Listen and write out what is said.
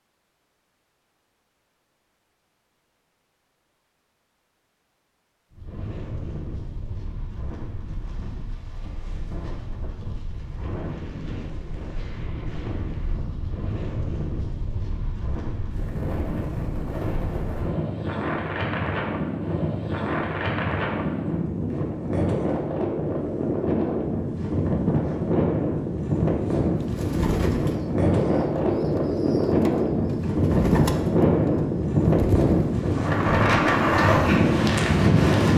(no speech)